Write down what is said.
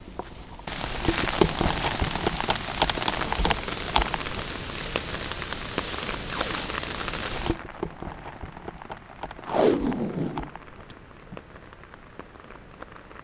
(no speech)